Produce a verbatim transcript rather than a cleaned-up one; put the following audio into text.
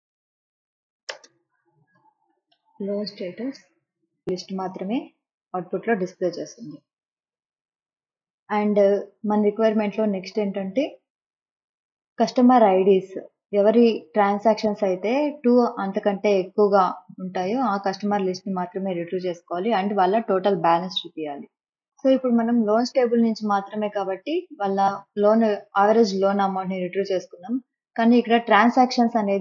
లో status list మాత్రమే అవుట్పుట్లో డిస్ప్లే చేస్తుంది. అండ్ మన రిక్వైర్మెంట్లో నెక్స్ట్ ఏంటంటే కస్టమర్ ఐడీస్, ఎవరి ట్రాన్సాక్షన్స్ అయితే టూ అంతకంటే ఎక్కువగా ఉంటాయో ఆ కస్టమర్ లిస్ట్ని మాత్రమే రిట్రీవ్ చేసుకోవాలి అండ్ వాళ్ళ టోటల్ బ్యాలెన్స్ చూపించాలి. సో ఇప్పుడు మనం లోన్స్ టేబుల్ నుంచి మాత్రమే కాబట్టి వాళ్ళ లోన్ యావరేజ్ లోన్ అమౌంట్ని రిట్రీవ్ చేసుకున్నాం. కానీ ఇక్కడ ట్రాన్సాక్షన్స్ అనేది